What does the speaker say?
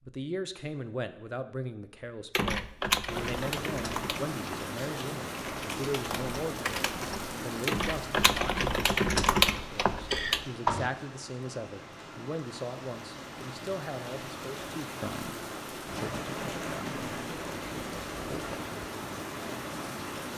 But the years came and went without bringing the careless pair, and when they met again, Wendy was a married woman, and Peter was no more than her. Then Lady Johnson he was exactly the same as ever, and Wendy saw at once that he still had all his first teeth gone.